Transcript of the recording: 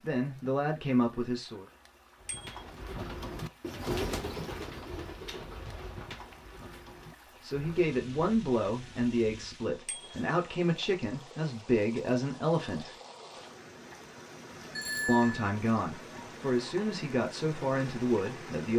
Then the lad came up with his sword. So he gave it one blow, and the egg split, and out came a chicken as big as an elephant. Long time gone, for as soon as he got so far into the wood that the